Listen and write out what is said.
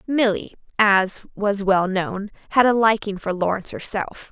Millie, as was well known, had a liking for Lawrence herself.